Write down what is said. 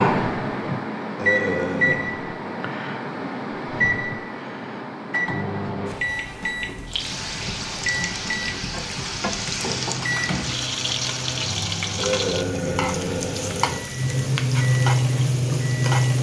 (no speech)